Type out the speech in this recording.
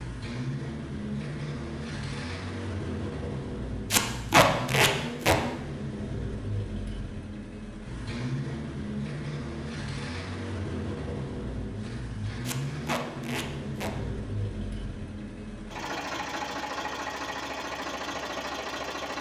(no speech)